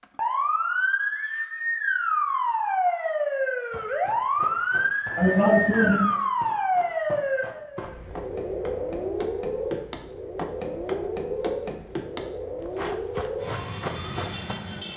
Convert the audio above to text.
(no speech)